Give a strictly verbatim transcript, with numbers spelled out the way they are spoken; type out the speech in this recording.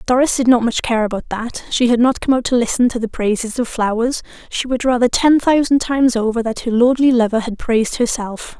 Doris did not much care about that. She had not come out to listen to the praises of flowers. She would rather ten thousand times over that her lordly lover had praised herself.